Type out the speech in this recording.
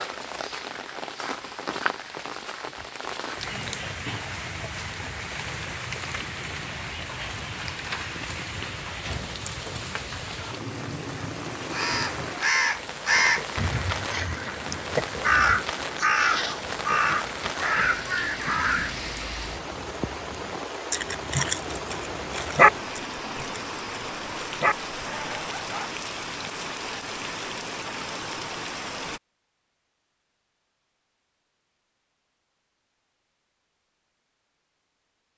(no speech)